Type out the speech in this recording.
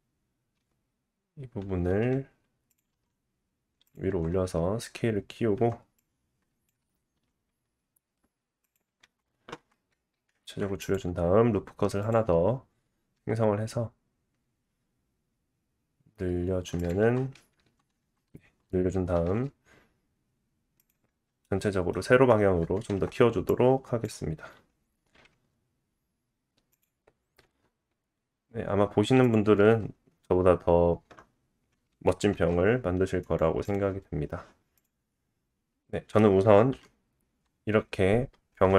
이 부분을 위로 올려서 스케일을 키우고 전체적으로 줄여준 다음 루프 컷을 하나 더 생성을 해서 늘려주면은, 늘려준 다음 전체적으로 세로 방향으로 좀 더 키워주도록 하겠습니다. 네, 아마 보시는 분들은 저보다 더 멋진 병을 만드실 거라고 생각이 듭니다. 네, 저는 우선 이렇게